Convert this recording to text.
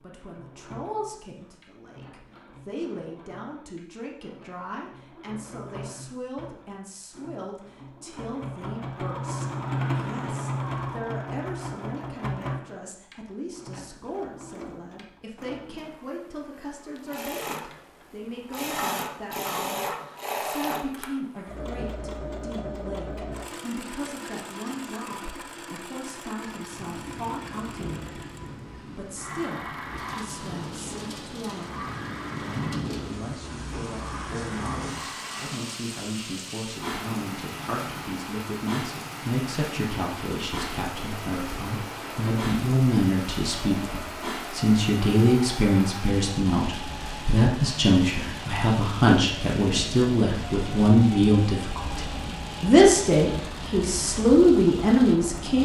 But when the trolls came to the lake, they laid down to drink it dry, and so they swilled and swilled till they burst. Yes, there are ever so many coming after us, at least a score, said the lad. If they can't wait till the custards are baked, they may go about that way. So it became a great, deep lake, and because of that one drop, the horse found himself far out in it. But still, he swam safe to land. Unless you feel like a whole knowledge, I don't see how you can force it down into the heart of these liquid masses. I accept your calculations, Captain, I replied, and would be ill-mannered to dispute them, since your daily experience bears them out. But at this juncture, I have a hunch that we're still left with one real difficulty. This day, he slew the enemy's king.